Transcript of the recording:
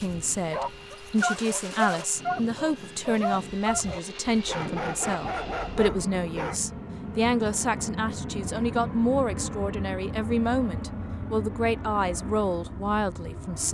King said, introducing Alice in the hope of turning off the messenger's attention from himself. But it was no use. The Anglo-Saxon attitudes only got more extraordinary every moment, while the great eyes rolled wildly from side